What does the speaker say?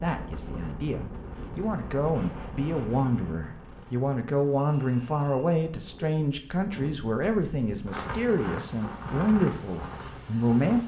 That is the idea. You want to go and be a wanderer. You want to go wandering far away to strange countries where everything is mysterious and wonderful and romantic.